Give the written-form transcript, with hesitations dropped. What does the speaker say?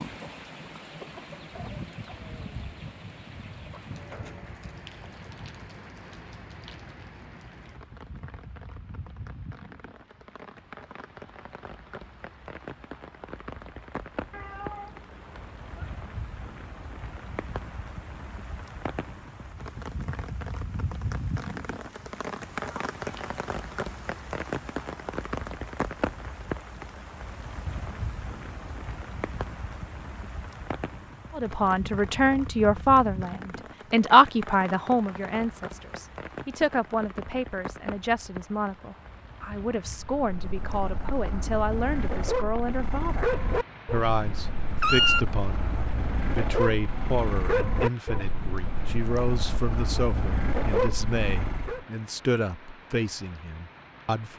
Upon to return to your fatherland and occupy the home of your ancestors. He took up one of the papers and adjusted his monocle. I would have scorned to be called a poet until I learned of this girl and her father. Her eyes, fixed upon me, betrayed horror and infinite grief. She rose from the sofa in dismay and stood up, facing him.